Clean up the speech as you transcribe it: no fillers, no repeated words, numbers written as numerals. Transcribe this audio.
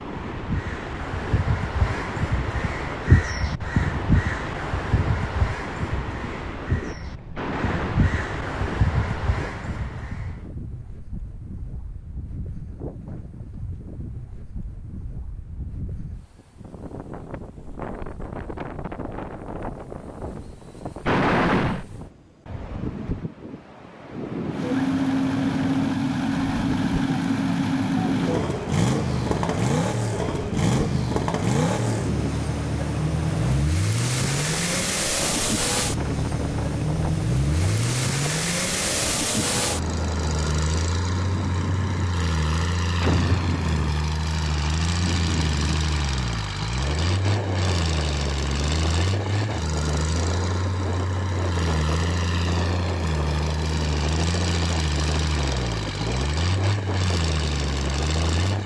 (no speech)